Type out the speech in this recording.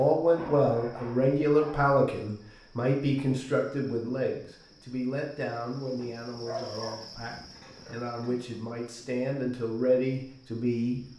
all went well, a regular pelican might be constructed with legs to be let down when the animals are all packed, and on which it might stand until ready to be